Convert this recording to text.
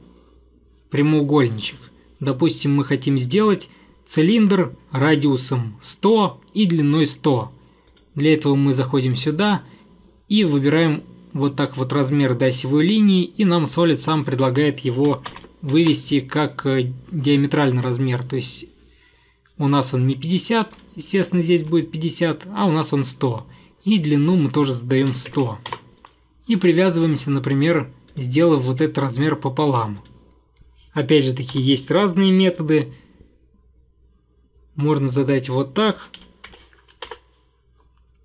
прямоугольничек. Допустим, мы хотим сделать цилиндр радиусом 100 и длиной 100. Для этого мы заходим сюда и выбираем вот так вот размер до осевой линии, и нам Solid сам предлагает его вывести как диаметральный размер. То есть у нас он не 50, естественно, здесь будет 50, а у нас он 100. И длину мы тоже задаем 100. И привязываемся, например, сделав вот этот размер пополам. Опять же таки, есть разные методы. Можно задать вот так.